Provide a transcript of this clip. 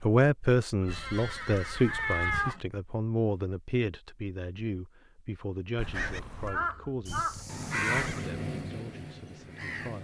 Aware persons lost their suits by insisting upon more than appeared to be their due before the judges of private causes, who granted them indulgence for the second trial.